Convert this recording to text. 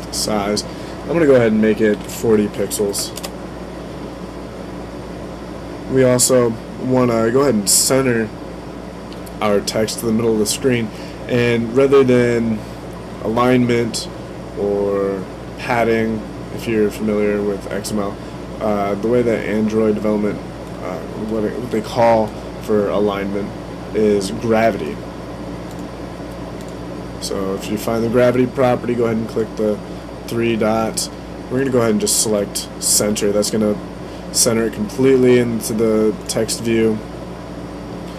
size. I'm going to go ahead and make it 40 pixels. We also want to go ahead and center our text to the middle of the screen, and rather than alignment or padding, if you're familiar with XML, the way that Android development, what they call for alignment is gravity. So if you find the gravity property, go ahead and click the 3 dots. We're going to go ahead and just select center. That's going to center it completely into the text view.